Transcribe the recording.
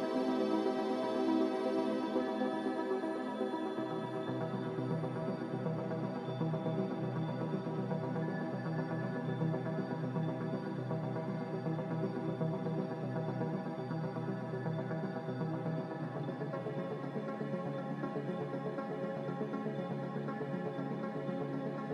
(no speech)